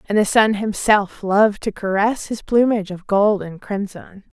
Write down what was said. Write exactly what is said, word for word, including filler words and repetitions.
and the sun himself loved to caress his plumage of gold and crimson.